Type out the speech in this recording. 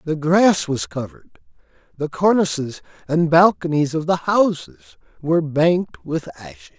The grass was covered. The cornices and balconies of the houses were banked with ashes.